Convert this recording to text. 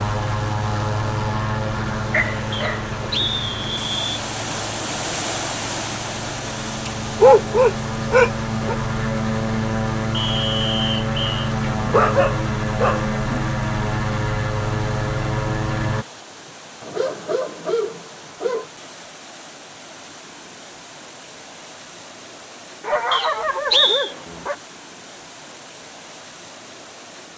(no speech)